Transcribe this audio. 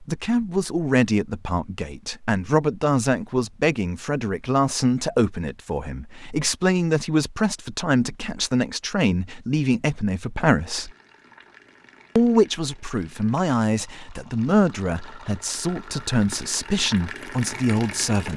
The cab was already at the park gate, and Robert Darzac was begging Frederick Larsen to open it for him, explaining that he was pressed for time to catch the next train, leaving Epinay for Paris. All which was proof in my eyes that the murderer had sought to turn suspicion onto the old servant.